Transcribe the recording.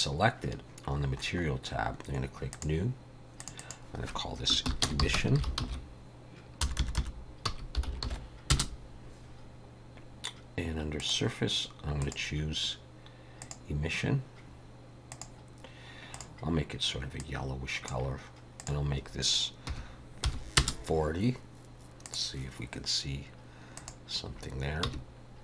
selected on the Material tab, I'm going to click New. I'm going to call this Emission. And under Surface, I'm going to choose Emission. I'll make it sort of a yellowish color, and I'll make this 40. Let's see if we can see something there.